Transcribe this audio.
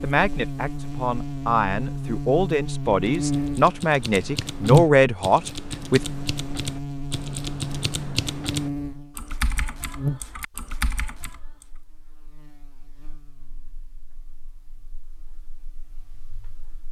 The magnet acts upon iron through all dense bodies, not magnetic nor red hot, with